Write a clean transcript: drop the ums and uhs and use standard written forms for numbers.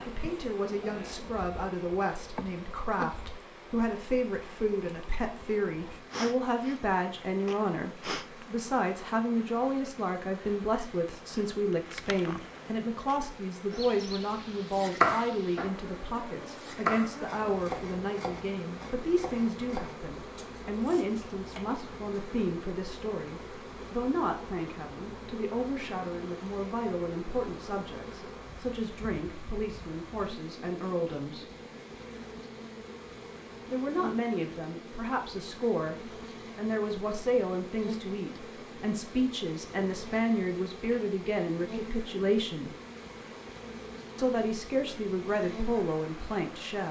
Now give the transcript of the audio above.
The painter was a young scrub out of the West named Kraft, who had a favorite food and a pet theory. "I will have your badge and your honor. Besides having the jolliest lark I've been blessed with since we licked Spain." And at McCloskey's the boys were knocking the balls idly into the pockets against the hour for the nightly game. But these things do happen, and one instance must form a theme for this story, though not, thank heaven, to the overshadowing of more vital and important subjects, such as drink, policemen, horses, and earldoms. There were not many of them, perhaps a score, and there was wassail and things to eat, and speeches, and the Spaniard was bearded again in recapitulation, so that he scarcely regretted polo and planked shad.